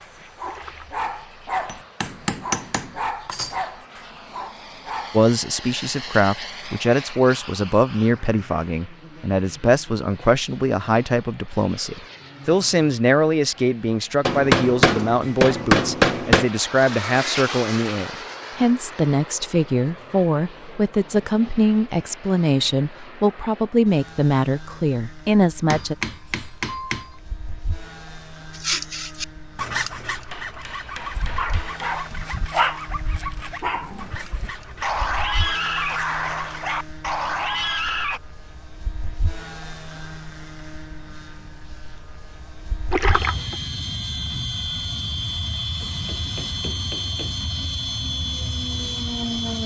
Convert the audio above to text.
was a species of craft which at its worst was above mere pettifogging, and at its best was unquestionably a high type of diplomacy. Phil Simms narrowly escaped being struck by the heels of the Mountain Boys' boots as they described a half-circle in the air. Hence the next figure, 4, with its accompanying explanation, will probably make the matter clear, inasmuch as